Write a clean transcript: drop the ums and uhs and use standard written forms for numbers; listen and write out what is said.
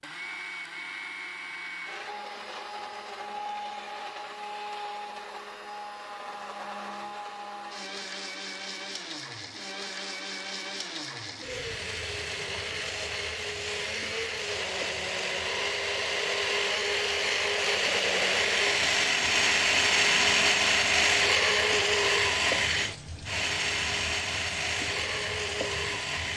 (no speech)